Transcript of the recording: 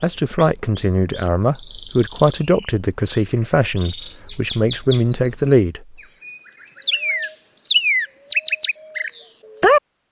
As to flight, continued Arima, who had quite adopted the Kosekin fashion, which makes women take the lead.